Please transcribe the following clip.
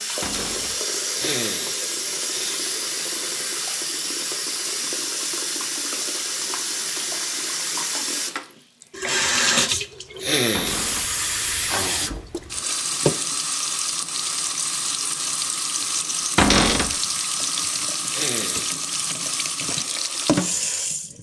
(no speech)